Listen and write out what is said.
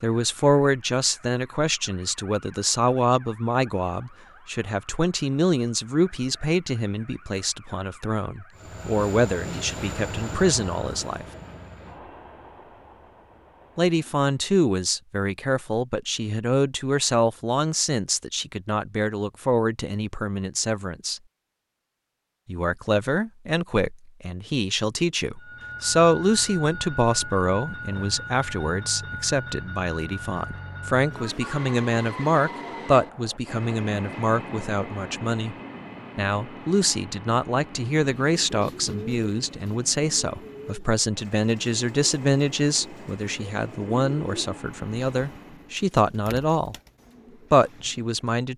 There was forward just then a question as to whether the Sawab of Maigwab should have 20 millions of rupees paid to him and be placed upon a throne, or whether he should be kept in prison all his life. Lady Fawn, too, was very careful, but she had owed to herself long since that she could not bear to look forward to any permanent severance. "You are clever and quick, and he shall teach you." So Lucy went to Bobsborough and was afterwards accepted by Lady Fawn. Frank was becoming a man of mark, but was becoming a man of mark without much money. Now, Lucy did not like to hear the Greystocks abused, and would say so. Of present advantages or disadvantages, whether she had the one or suffered from the other, she thought not at all. But she was minded